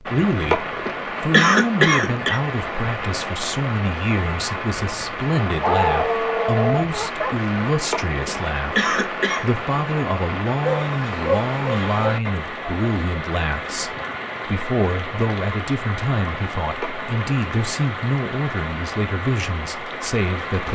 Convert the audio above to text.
Really, for a man who had been out of practice for so many years, it was a splendid laugh, a most illustrious laugh, the father of a long, long line of brilliant laughs. Before, though at a different time, he thought, indeed there seemed no order in these later visions, save that